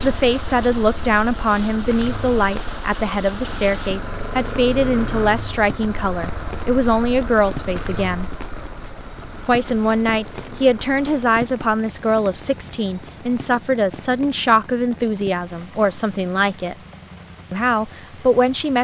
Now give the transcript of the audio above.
The face that had looked down upon him beneath the light at the head of the staircase had faded into less striking color. It was only a girl's face again. Twice in one night, he had turned his eyes upon this girl of 16 and suffered a sudden shock of enthusiasm, or something like it. How, but when she met